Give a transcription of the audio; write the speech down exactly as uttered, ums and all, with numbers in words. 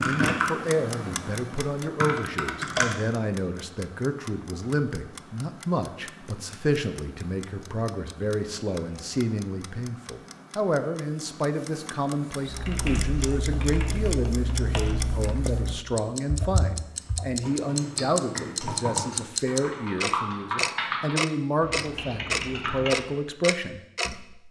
Do not for air, you'd better put on your overshoes. And then I noticed that Gertrude was limping, not much, but sufficiently to make her progress very slow and seemingly painful. However, in spite of this commonplace conclusion, there is a great deal in Mister Hay's poem that is strong and fine, and he undoubtedly possesses a fair ear for music and a remarkable faculty of poetical expression.